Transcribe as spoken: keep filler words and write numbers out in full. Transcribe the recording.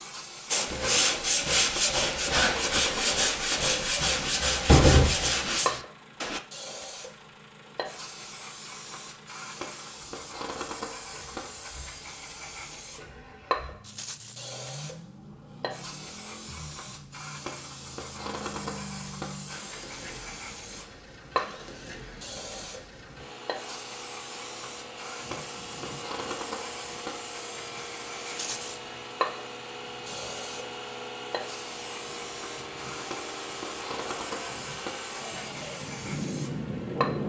(no speech)